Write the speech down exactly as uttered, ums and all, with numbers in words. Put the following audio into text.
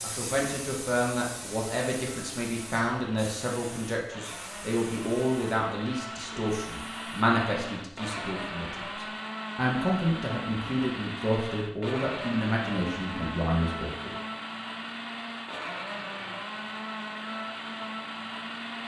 So venture to affirm that whatever difference may be found in their several conjectures, they will be all, without the least distortion, manifestly deducible from the text. I am confident to have included and exhausted all that human imagination can rise or fall.